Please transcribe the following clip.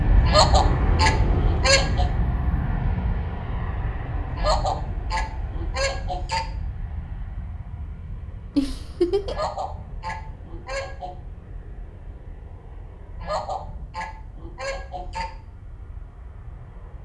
(no speech)